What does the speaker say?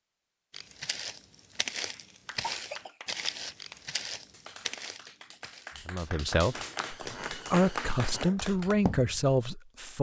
Of himself, are accustomed to rank ourselves